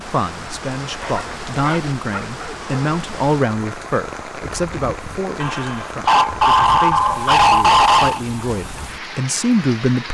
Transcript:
fine Spanish cloth, dyed in grain, and mounted all round with fur, except about 4 inches in the front, which was faced with light blue, slightly embroidered, and seemed to have been the